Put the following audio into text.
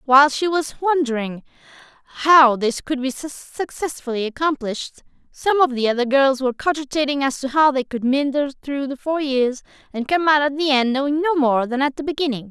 While she was wondering how this could be successfully accomplished, some of the other girls were cogitating as to how they could meander through the 4 years and come out at the end knowing no more than at the beginning.